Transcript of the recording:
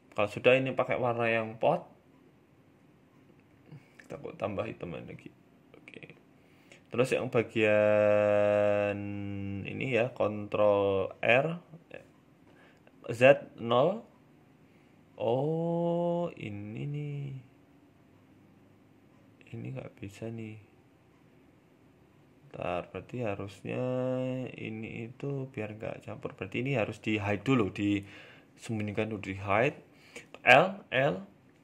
Kalau sudah ini pakai warna yang pot, kita kok tambah hitam lagi. Oke. Terus yang bagian ini ya, Ctrl R, Z 0. Oh, ini nih. Ini nggak bisa nih. Ntar, berarti harusnya ini itu biar nggak campur. Berarti ini harus di hide dulu, disembunyikan dulu, di hide. L